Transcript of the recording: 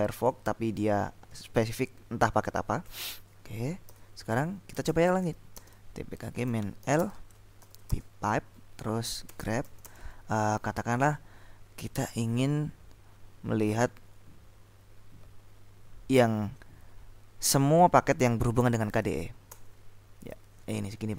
Firefox tapi dia spesifik entah paket apa. Oke, sekarang kita coba yang langit. tpkg main l pipe terus grep. Katakanlah kita ingin melihat yang semua paket yang berhubungan dengan KDE. Ya, ini segini